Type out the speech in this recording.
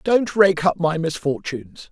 Don't rake up my misfortunes.